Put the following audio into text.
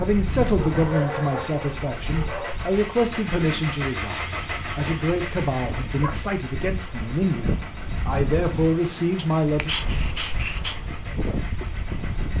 Having settled the government to my satisfaction, I requested permission to resign, as a great cabal had been excited against me in England. I therefore received my letter.